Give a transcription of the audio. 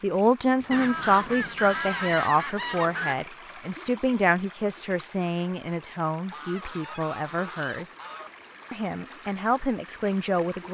The old gentleman softly stroked the hair off her forehead, and stooping down he kissed her, saying in a tone few people ever heard, "Him and help him," exclaimed Joe with a